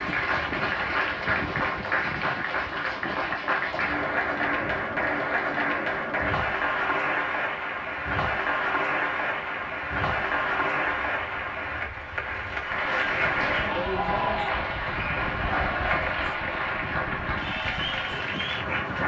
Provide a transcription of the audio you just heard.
(no speech)